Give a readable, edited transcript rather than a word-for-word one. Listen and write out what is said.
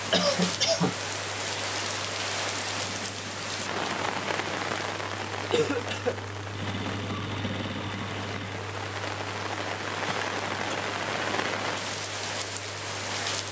(no speech)